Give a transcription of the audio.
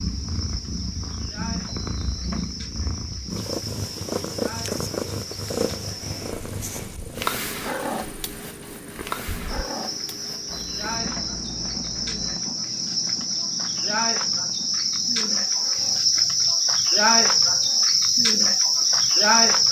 Right.